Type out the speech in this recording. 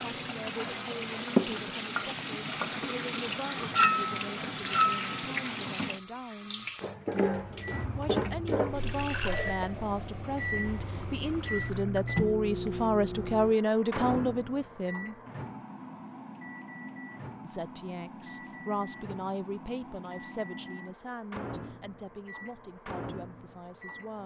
Doing an intro that's unexpected, hearing your body sing rhythmic to the tune of time's remembering dying. Why should anyone but Barfoot, man past or present, be interested in that story so far as to carry an old account of it with him? Said T. X., grasping an ivory paper knife savagely in his hand, and tapping his blotting pad to emphasize his words.